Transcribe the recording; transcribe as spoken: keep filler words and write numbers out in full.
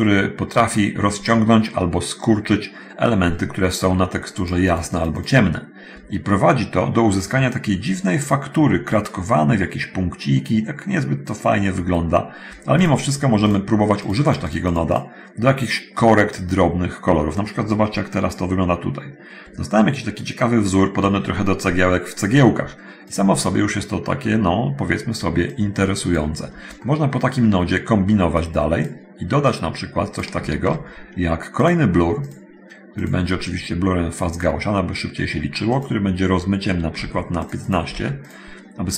który potrafi rozciągnąć albo skurczyć elementy, które są na teksturze jasne albo ciemne. I prowadzi to do uzyskania takiej dziwnej faktury, kratkowanej w jakieś punkciki, tak niezbyt to fajnie wygląda, ale mimo wszystko możemy próbować używać takiego noda do jakichś korekt drobnych kolorów. Na przykład zobaczcie, jak teraz to wygląda tutaj. Dostałem jakiś taki ciekawy wzór, podobny trochę do cegiełek w cegiełkach. I samo w sobie już jest to takie, no powiedzmy sobie, interesujące. Można po takim nodzie kombinować dalej i dodać na przykład coś takiego jak kolejny blur, który będzie oczywiście blurem fast Gaussian, aby szybciej się liczyło, który będzie rozmyciem na przykład na piętnaście, aby